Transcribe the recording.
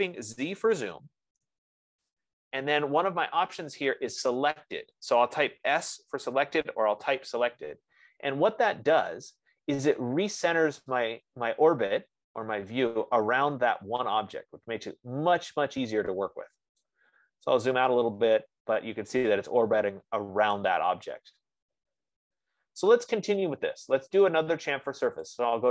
typing Z for Zoom. And then one of my options here is selected. So I'll type S for selected, or I'll type selected. And what that does is it recenters my orbit or my view around that one object, which makes it much, much easier to work with. So I'll zoom out a little bit, but you can see that it's orbiting around that object. So let's continue with this. Let's do another chamfer surface. So I'll go